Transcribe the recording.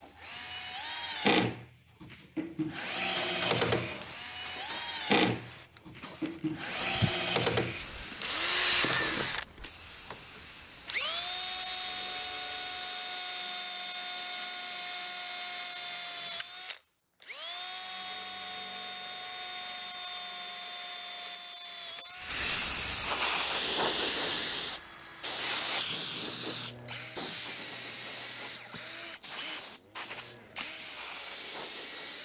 (no speech)